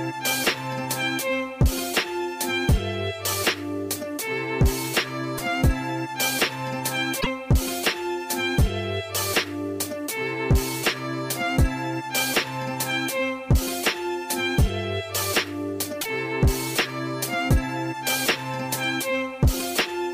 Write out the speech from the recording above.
(no speech)